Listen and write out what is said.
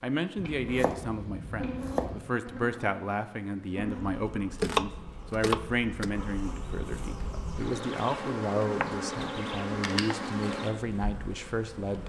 I mentioned the idea to some of my friends, the first to burst out laughing at the end of my opening statement, so I refrained from entering into further detail. It was the Alfred Raoul this happy family used to make every night which first led